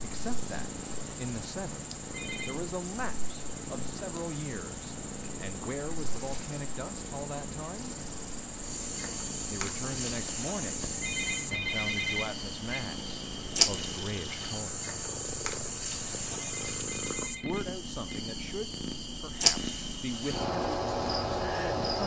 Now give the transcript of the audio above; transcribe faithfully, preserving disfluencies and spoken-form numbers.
except that, in the center, there was a lapse of several years. And where was the volcanic dust all that time? They returned the next morning and found a gelatinous mass of grayish color. Blurt out something that should, perhaps, be with you.